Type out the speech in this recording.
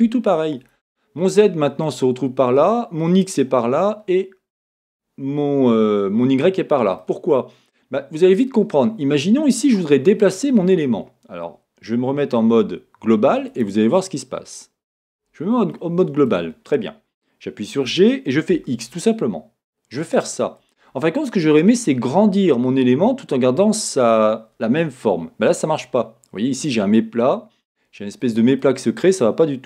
du tout pareil. Mon Z maintenant se retrouve par là, mon X est par là, et mon Y est par là. Pourquoi? Vous allez vite comprendre. Imaginons ici, je voudrais déplacer mon élément. Alors, je vais me remettre en mode global, et vous allez voir ce qui se passe. Je me mets en mode global, très bien. J'appuie sur G, et je fais X, tout simplement. Je vais faire ça. En fin de compte, ce que j'aurais aimé, c'est grandir mon élément tout en gardant la même forme. Là, ça ne marche pas. Vous voyez, ici, j'ai un méplat. J'ai une espèce de méplat qui se crée, ça ne va pas du tout.